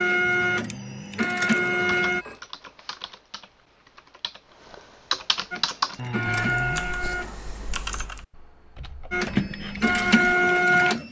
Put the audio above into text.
(no speech)